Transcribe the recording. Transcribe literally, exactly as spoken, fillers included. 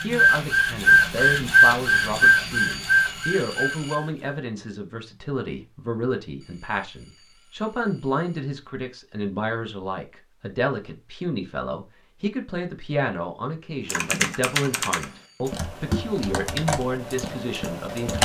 Here are the cannons buried in flowers of Robert Schumann. Here are overwhelming evidences of versatility, virility, and passion. Chopin blinded his critics and admirers alike. A delicate, puny fellow, he could play the piano on occasion like a devil incarnate, both peculiar inborn disposition of the